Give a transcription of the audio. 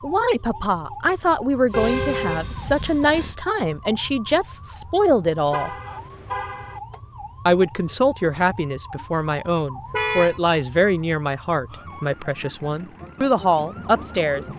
Why, Papa? I thought we were going to have such a nice time, and she just spoiled it all. I would consult your happiness before my own, for it lies very near my heart, my precious one. Through the hall, upstairs,